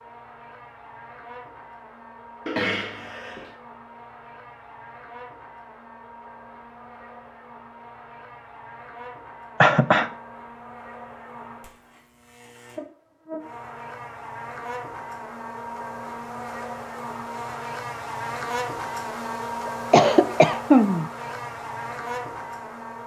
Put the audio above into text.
(no speech)